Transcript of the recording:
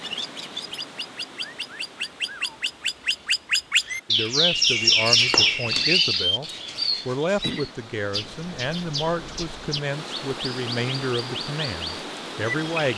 The rest of the army to Point Isabel were left with the garrison, and the march was commenced with the remainder of the command. Every wagon